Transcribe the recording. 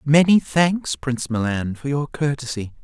"Many thanks, Prince Milan, for your courtesy.